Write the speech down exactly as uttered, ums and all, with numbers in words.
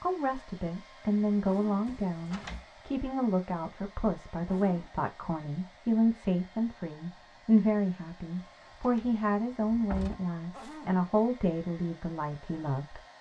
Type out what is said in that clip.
I'll rest a bit and then go along down, keeping a lookout for Puss by the way, thought Corny, feeling safe and free and very happy, for he had his own way at last and a whole day to lead the life he loved.